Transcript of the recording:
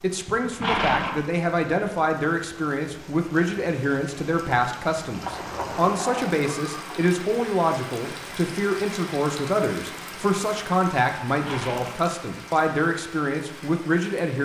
It springs from the fact that they have identified their experience with rigid adherence to their past customs. On such a basis, it is wholly logical to fear intercourse with others, for such contact might dissolve custom. By their experience with rigid adherence